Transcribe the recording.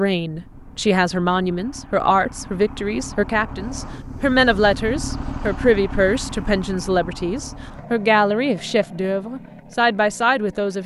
reign. She has her monuments, her arts, her victories, her captains, her men of letters, her privy purse to pension celebrities, her gallery of chefs d'oeuvre, side by side with those of